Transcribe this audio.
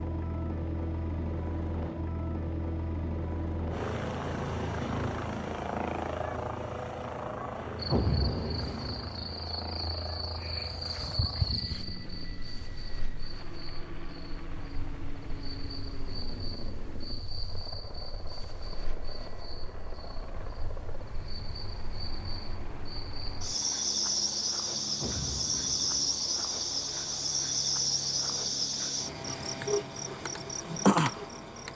(no speech)